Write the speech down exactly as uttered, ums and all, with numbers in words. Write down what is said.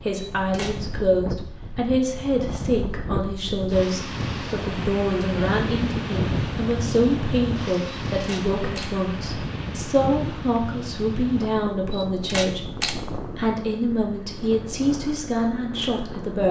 his eyelids closed, and his head sank on his shoulders. But the thorns ran into him, and were so painful that he woke at once, saw Hawk swooping down upon the church, and in a moment he had seized his gun and shot at the bird.